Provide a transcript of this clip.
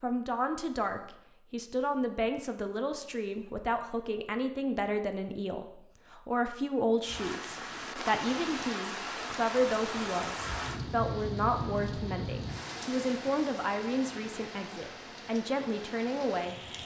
From dawn to dark he stood on the banks of the little stream without hooking anything better than an eel, or a few old shoes, that even he, clever though he was, felt were not worth mending. He was informed of Irene's recent exit, and gently turning away,